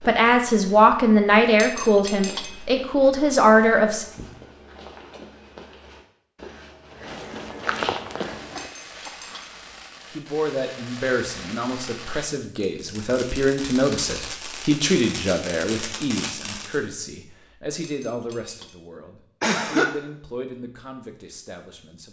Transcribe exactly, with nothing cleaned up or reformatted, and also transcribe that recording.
But as his walk in the night air cooled him, it cooled his ardor of He bore that embarrassing and almost oppressive gaze without appearing to notice it. He treated Javert with ease and courtesy, as he did all the rest of the world, who had been employed in the convict establishments